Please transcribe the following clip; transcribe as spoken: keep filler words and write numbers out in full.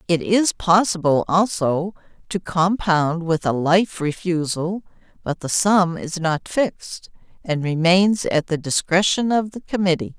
It is possible also to compound with a life refusal, but the sum is not fixed and remains at the discretion of the committee.